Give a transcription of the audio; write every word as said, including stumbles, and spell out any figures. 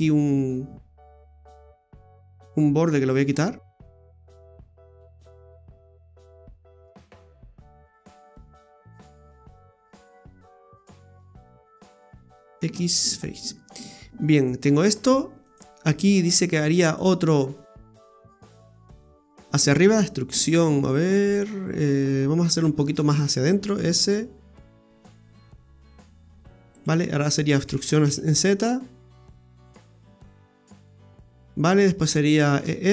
y un, un borde que lo voy a quitar. X-Face. Bien, tengo esto. Aquí dice que haría otro hacia arriba, destrucción. A ver, eh, vamos a hacer un poquito más hacia adentro. S. Vale, ahora sería destrucción en Z. Vale, después sería E.